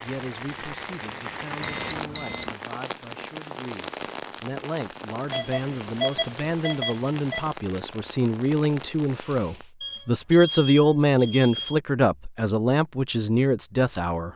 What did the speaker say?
Yet as we proceeded, the sound of human life revived by sure degrees, and at length large bands of the most abandoned of the London populace were seen reeling to and fro. The spirits of the old man again flickered up, as a lamp which is near its death hour